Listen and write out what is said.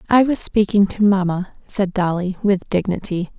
"I was speaking to Mama," said Dolly with dignity.